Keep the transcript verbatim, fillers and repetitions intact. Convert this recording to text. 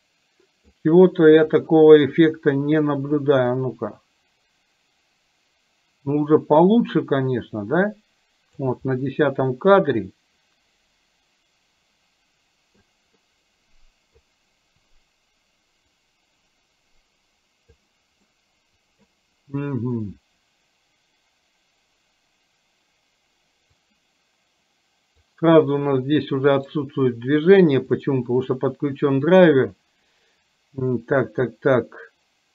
Чего-то я такого эффекта не наблюдаю. Ну-ка. Ну, уже получше, конечно, да? Вот, на десятом кадре. Угу. Сразу у нас здесь уже отсутствует движение. Почему? Потому что подключен драйвер. Так, так, так.